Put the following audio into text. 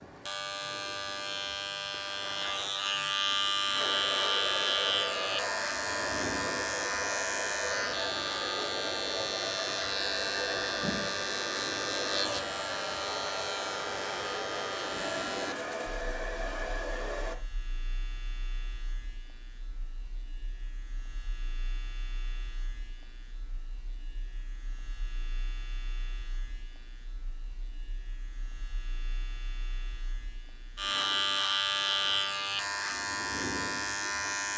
(no speech)